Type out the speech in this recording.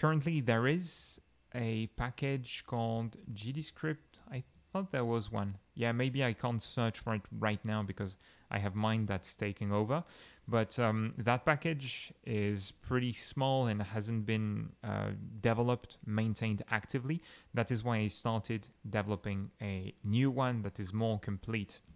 Currently, there is a package called GDScript. I thought there was one. Yeah, maybe I can't search for it right now because I have mine that's taking over. But that package is pretty small and hasn't been developed, maintained actively. That is why I started developing a new one that is more complete.